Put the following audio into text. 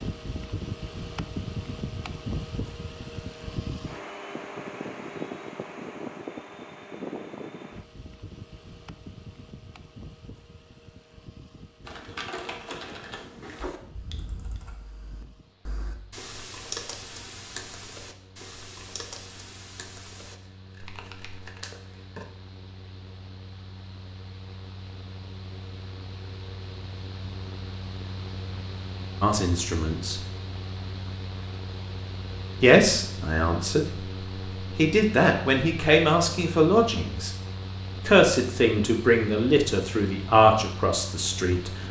Art instruments. Yes, I answered. He did that when he came asking for lodgings. Cursed thing to bring the litter through the arch across the street,